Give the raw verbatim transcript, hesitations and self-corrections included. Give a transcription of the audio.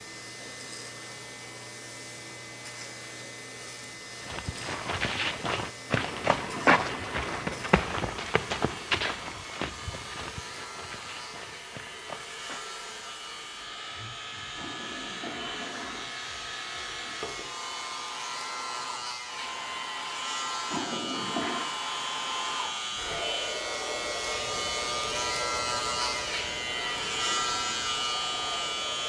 (no speech)